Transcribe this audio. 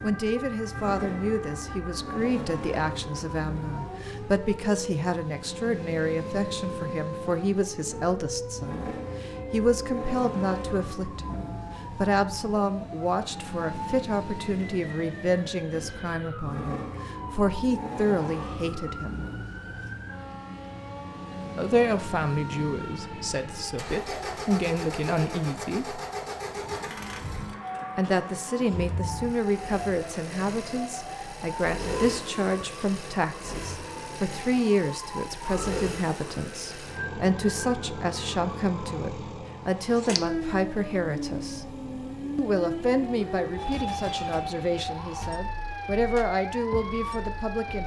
When David his father knew this, he was grieved at the actions of Amnon, but because he had an extraordinary affection for him, for he was his eldest son, he was compelled not to afflict him. But Absalom watched for a fit opportunity of revenging this crime upon him, for he thoroughly hated him. "They are family jewels," said Sir Pitt, again looking uneasy. "And that the city may the sooner recover its inhabitants, I grant a discharge from taxes for 3 years to its present inhabitants, and to such as shall come to it, until the month Hyperheretus. You will offend me by repeating such an observation," he said. "Whatever I do will be for the public interest.